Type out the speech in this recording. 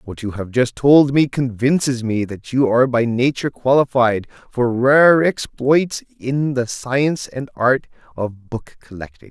What you have just told me convinces me that you are by nature qualified for rare exploits in the science and art of book collecting.